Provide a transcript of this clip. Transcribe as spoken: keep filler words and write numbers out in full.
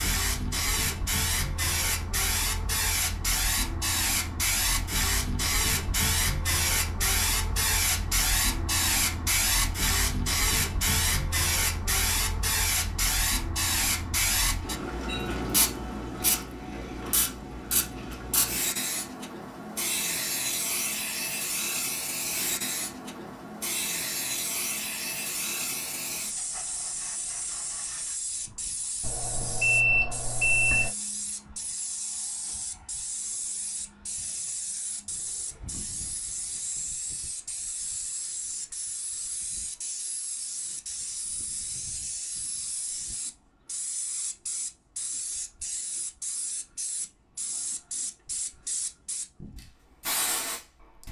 (no speech)